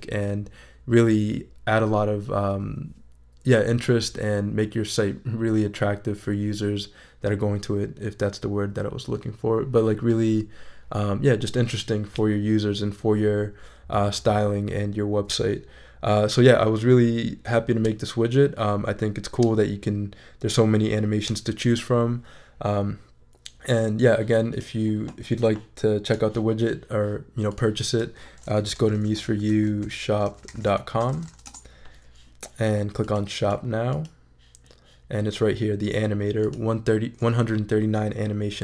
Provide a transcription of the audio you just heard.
and really add a lot of interest and make your site really attractive for users that are going to it, if that's the word that I was looking for. But like really just interesting for your users and for your styling and your website. So yeah, I was really happy to make this widget. I think it's cool that there's so many animations to choose from. And yeah, again, if you'd like to check out the widget or purchase it, just go to museforyoushop.com and click on shop now, and it's right here, the animator, 139 animation